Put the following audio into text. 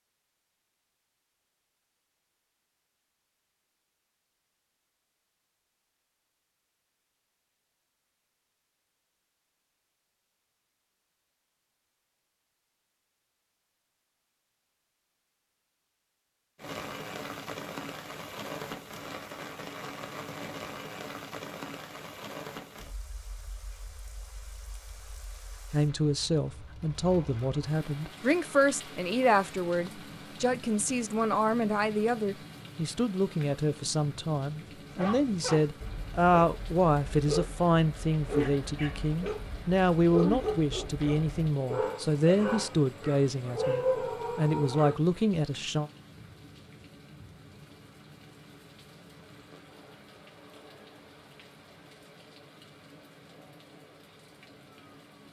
Came to herself and told them what had happened. Drink first and eat afterward. Judkin seized one arm and I the other. He stood looking at her for some time, and then he said, wife, it is a fine thing for thee to be king. Now we will not wish to be anything more. So there he stood gazing at her, and it was like looking at a shot.